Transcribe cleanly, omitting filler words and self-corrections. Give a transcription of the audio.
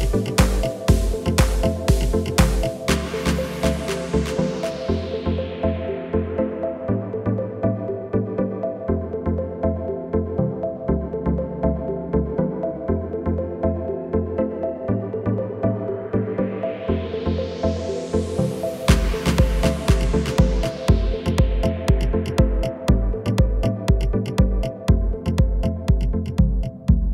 (no speech)